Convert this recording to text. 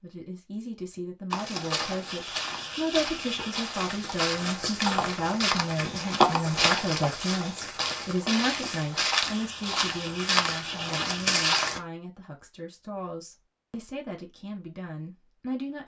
but it is easy to see that the mother wolf has it. No doubt the kiss was her father's darling, thinking that without having married the handsome young Paco by chance. It is a market night, and the streets would be amusing enough for men and women spying at the hucksters' stalls. They say that it can be done, and I do not